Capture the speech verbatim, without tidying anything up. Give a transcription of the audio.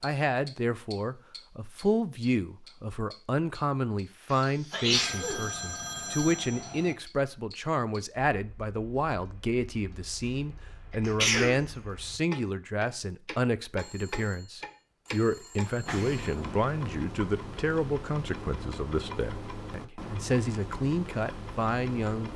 I had, therefore, a full view of her uncommonly fine face and person, to which an inexpressible charm was added by the wild gaiety of the scene and the romance of her singular dress and unexpected appearance. Your infatuation blinds you to the terrible consequences of this step. And says he's a clean-cut, fine young